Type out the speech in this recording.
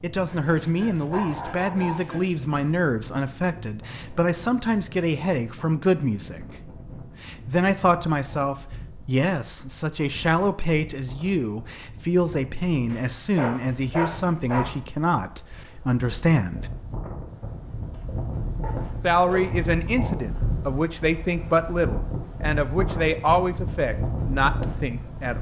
It doesn't hurt me in the least. Bad music leaves my nerves unaffected, but I sometimes get a headache from good music. Then I thought to myself, yes, such a shallow pate as you feels a pain as soon as he hears something which he cannot understand. Salary is an incident of which they think but little, and of which they always affect not to think at all.